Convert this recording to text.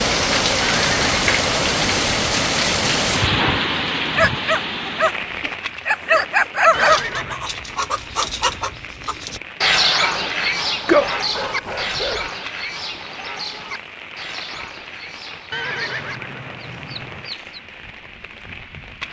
(no speech)